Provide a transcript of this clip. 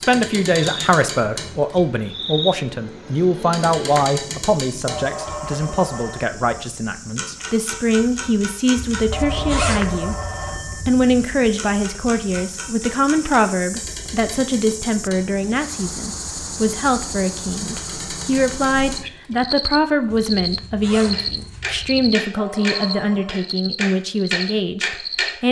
Spend a few days at Harrisburg, or Albany, or Washington, and you will find out why, upon these subjects, it is impossible to get righteous enactments. This spring he was seized with a tertian ague, and when encouraged by his courtiers with the common proverb that such a distemper during that season was health for a king, he replied that the proverb was meant of a young king, extreme difficulty of the undertaking in which he was engaged,